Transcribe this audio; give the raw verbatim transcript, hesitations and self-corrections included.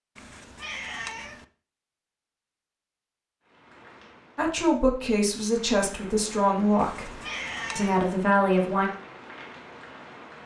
The actual bookcase was a chest with a strong lock. Out of the Valley of Wine.